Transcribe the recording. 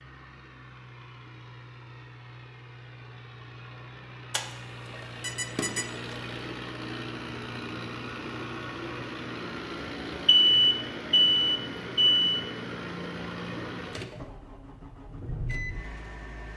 (no speech)